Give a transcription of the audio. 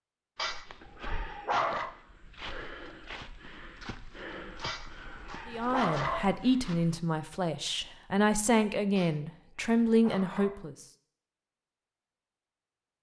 The iron had eaten into my flesh, and I sank again, trembling and hopeless.